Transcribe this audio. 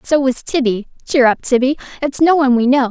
So was Tibby. Cheer up, Tibby. It's no one we know.